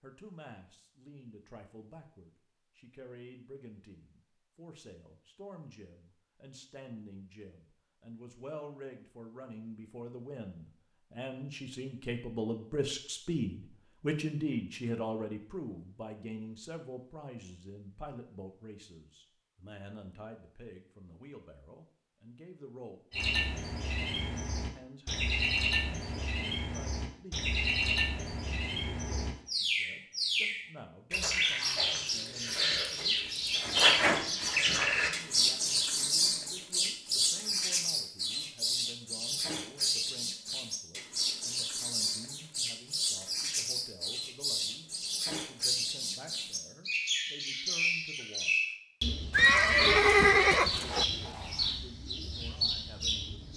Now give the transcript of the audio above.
Her 2 masts leaned a trifle backward. She carried brigantine, foresail, storm jib, and standing jib, and was well rigged for running before the wind, and she seemed capable of brisk speed, which indeed she had already proved by gaining several prizes in pilot boat races. The man untied the pig from the wheelbarrow and gave the rope and just now, back there, they returned to the water.